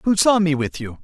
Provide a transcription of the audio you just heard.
Who saw me with you?